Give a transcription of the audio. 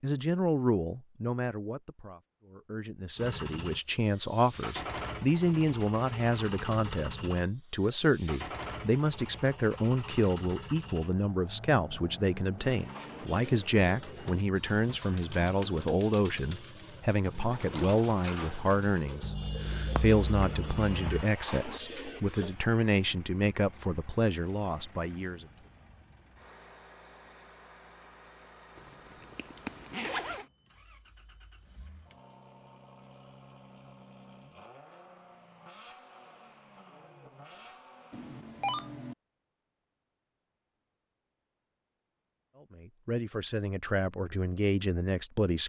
As a general rule, no matter what the profit or urgent necessity which chance offers, these Indians will not hazard a contest when, to a certainty, they must expect their own killed will equal the number of scalps which they can obtain. Like as Jack, when he returns from his battles with Old Ocean, having a pocket well lined with hard earnings, fails not to plunge into excess, with the determination to make up for the pleasure lost by years of toil. Ready for setting a trap or to engage in the next bloody